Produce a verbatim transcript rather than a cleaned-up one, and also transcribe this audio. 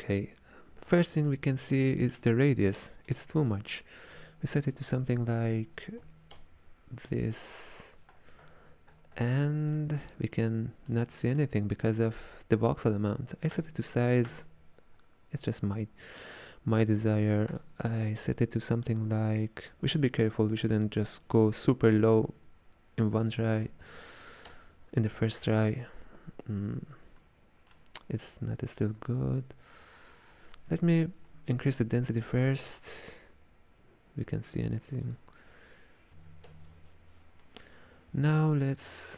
Okay, first thing we can see is the radius. It's too much. We set it to something like this, and we can not see anything because of the voxel amount. I set it to size. It's just my my desire. I set it to something like, we should be careful, we shouldn't just go super low in one try, in the first try. mm. It's not still good. Let me increase the density first. We can't see anything. Now let's